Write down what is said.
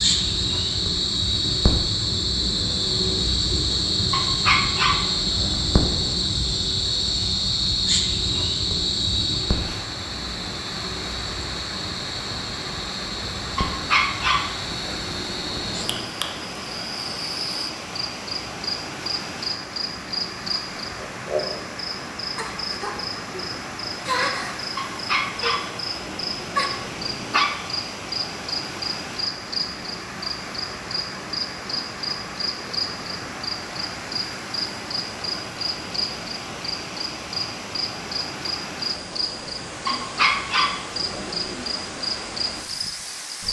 (no speech)